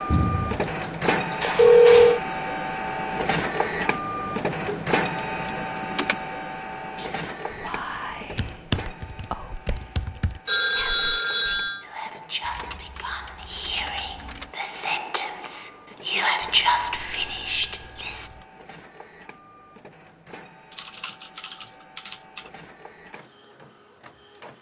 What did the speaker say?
(no speech)